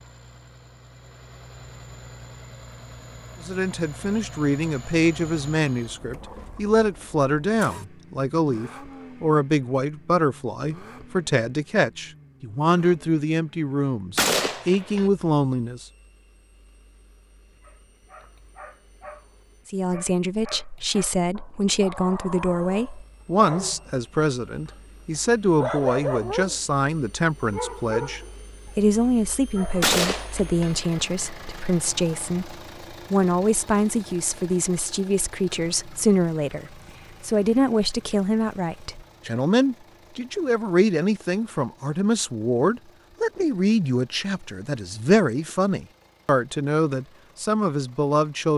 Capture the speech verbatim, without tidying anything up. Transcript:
The president had finished reading a page of his manuscript. He let it flutter down, like a leaf, or a big white butterfly, for Tad to catch. He wandered through the empty rooms, aching with loneliness. "See, Alexandrovich," she said, when she had gone through the doorway. Once, as president, he said to a boy who had just signed the temperance pledge, "It is only a sleeping potion," said the enchantress to Prince Jason. "One always finds a use for these mischievous creatures sooner or later, so I did not wish to kill him outright." "Gentlemen, did you ever read anything from Artemus Ward? Let me read you a chapter that is very funny." Hard to know that some of his beloved children